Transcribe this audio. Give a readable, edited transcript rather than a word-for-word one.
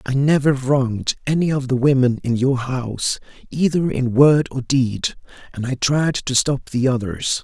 I never wronged any of the women in your house, either in word or deed, and I tried to stop the others.